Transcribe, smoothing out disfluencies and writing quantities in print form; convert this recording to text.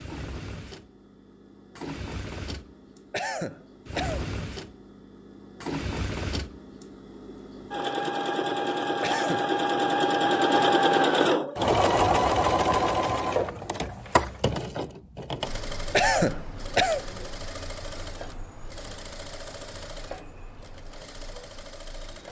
(no speech)